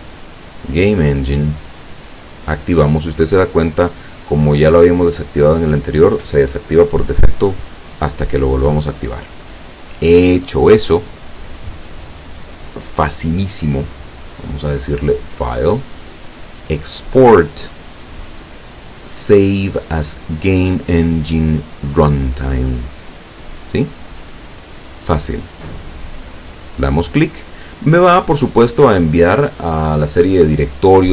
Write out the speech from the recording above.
Game Engine, activamos. Si usted se da cuenta, como ya lo habíamos desactivado en el anterior, se desactiva por defecto hasta que lo volvamos a activar. He hecho eso, facilísimo. Vamos a decirle File, Export, Save as Game Engine Runtime. ¿Sí? Fácil. Damos clic. Me va, por supuesto, a enviar a la serie de directorios